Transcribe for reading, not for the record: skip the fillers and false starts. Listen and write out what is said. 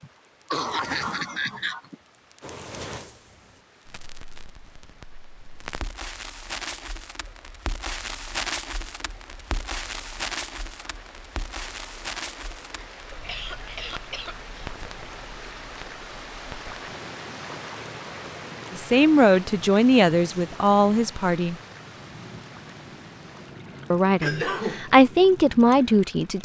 The same road to join the others with all his party. Writing. I think it my duty to